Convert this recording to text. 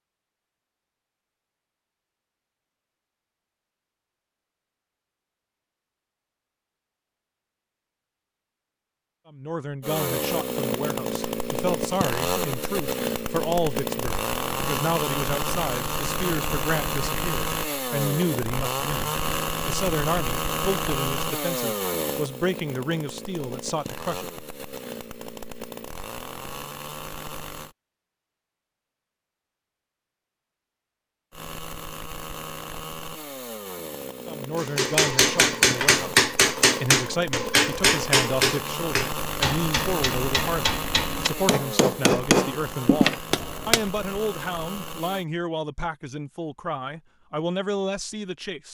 Some northern gun had shot from the warehouse. He felt sorry, in truth, for all Vicksburg, because now that he was outside, his fears for Grant disappeared, and he knew that he must win. The Southern Army, hopeful in its defensive, was breaking the ring of steel that sought to crush it. Some northern gun had shot from the warehouse. In his excitement, he took his hand off Dick's shoulder and leaned forward a little farther, supporting himself now against the earthen wall. "I am but an old hound, lying here while the pack is in full cry. I will nevertheless see the chase.